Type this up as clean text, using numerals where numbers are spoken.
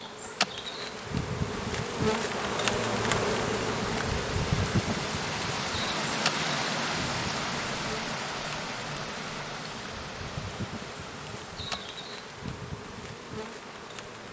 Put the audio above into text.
(no speech)